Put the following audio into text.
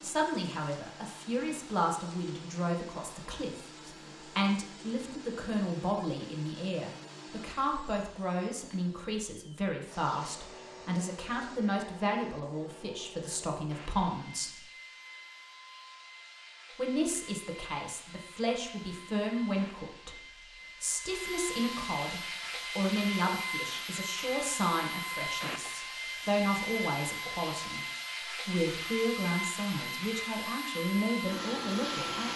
Suddenly, however, a furious blast of wind drove across the cliff and lifted the Colonel bodily in the air. The calf both grows and increases very fast and is accounted the most valuable of all fish for the stocking of ponds. When this is the case, the flesh will be firm when cooked. Stiffness in a cod or in any other fish is a sure sign of freshness, though not always of quality. With clear glass sides which had actually made them overlook it at